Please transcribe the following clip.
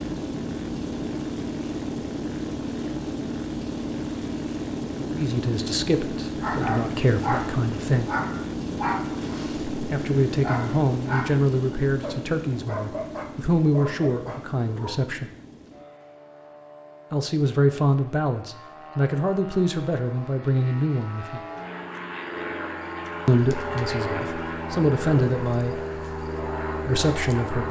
Easy it is to skip it. They do not care for that kind of thing. After we had taken them home, we generally repaired to Turkey's mother, with whom we were sure of a kind reception. Elsie was very fond of ballads, and I could hardly please her better than by bringing a new one with me. Elsie's wife, somewhat offended at my reception of her